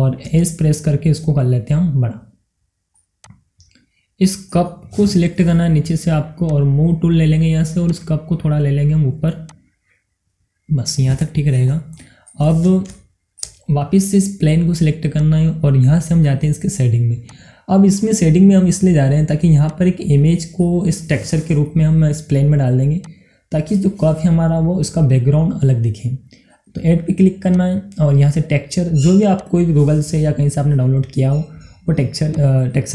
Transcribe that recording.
और S press करके इसको कर लेते हैं हम बड़ा। इस कप को सिलेक्ट करना है नीचे से आपको और मूव टूल ले लेंगे यहाँ से और इस कप को थोड़ा ले लेंगे हम ऊपर, बस यहाँ तक ठीक रहेगा। अब वापस से इस प्लेन को सिलेक्ट करना है और यहाँ से हम जाते हैं इसके शेडिंग में। अब इसमें शेडिंग में हम इसलिए जा रहे हैं ताकि यहाँ पर एक इमेज को इस टेक्सचर के रूप में हम इस प्लेन में डाल देंगे ताकि जो कर्व है हमारा वो इसका बैकग्राउंड अलग दिखे। तो ऐड पे क्लिक करना है और यहाँ से टेक्सचर जो भी आप कोई गूगल से या कहीं से आपने डाउनलोड किया हो वो टेक्सचर